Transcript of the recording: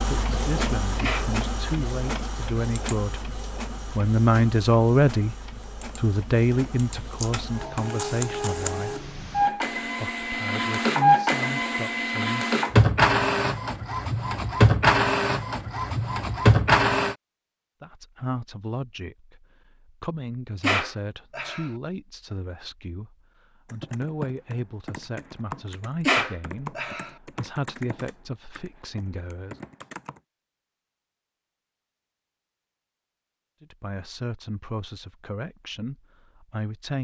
but that this remedy comes too late to do any good, when the mind is already, through the daily intercourse and conversation of life, occupied with unsound doctrines that art of logic coming, as I said, too late to the rescue, and no way able to set matters right again, has had the effect of fixing errors by a certain process of correction. I retain